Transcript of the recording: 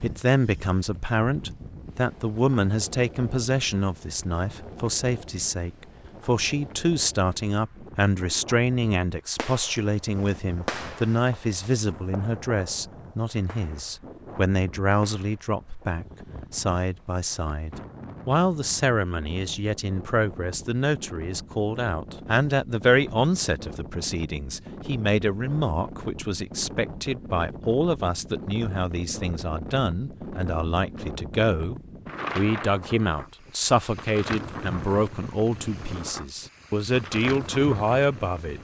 It then becomes apparent that the woman has taken possession of this knife for safety's sake; for she, too, starting up, and restraining and expostulating with him, the knife is visible in her dress, not in his, when they drowsily drop back, side by side. While the ceremony is yet in progress, the notary is called out; and at the very onset of the proceedings he made a remark which was expected by all of us that knew how these things are done, and are likely to go. "We dug him out, suffocated, and broken all to pieces. Was a deal too high above it.